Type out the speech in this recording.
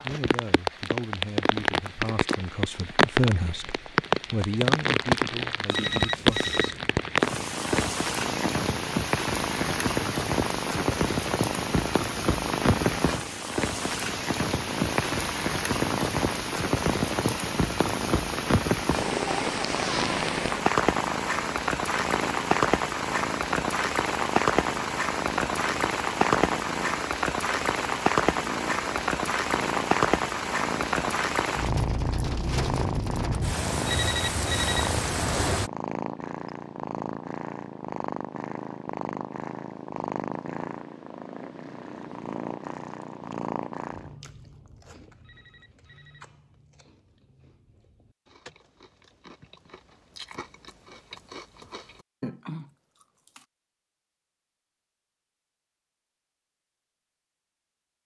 Long ago, the golden-haired bugle had passed from Cosford to Fernhurst, where the young and beautiful Lady Edith Fossils.